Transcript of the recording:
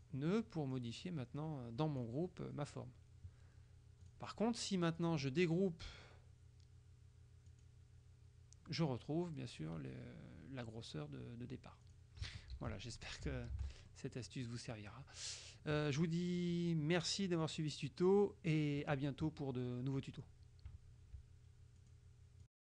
nœud pour modifier maintenant dans mon groupe ma forme. Par contre, si maintenant je dégroupe, je retrouve bien sûr la grosseur de départ. Voilà, j'espère que cette astuce vous servira. Je vous dis merci d'avoir suivi ce tuto et à bientôt pour de nouveaux tutos.